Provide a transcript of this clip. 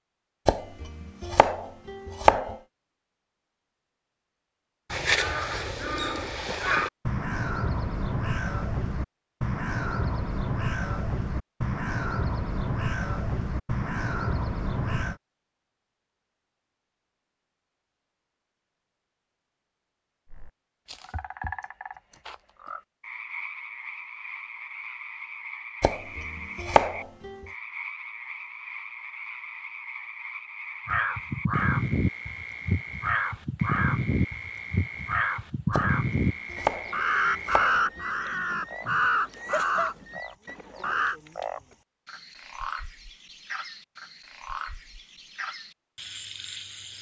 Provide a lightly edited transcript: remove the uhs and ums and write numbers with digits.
(no speech)